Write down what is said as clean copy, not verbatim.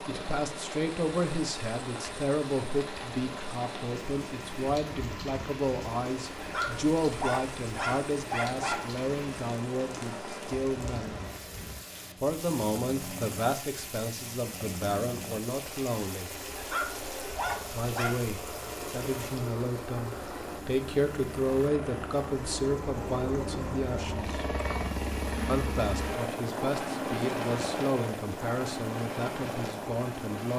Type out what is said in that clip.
It passed straight over his head, its terrible hooked beak half open, its wide, implacable eyes, jewel black and hard as glass, glaring downward with still memory. For the moment, the vast expanses of the barren were not lonely. "By the way," added he in a low tone, "take care to throw away that cup and syrup of violence in the ashes." Hunt passed, but his best speed was slow in comparison with that of his gaunt and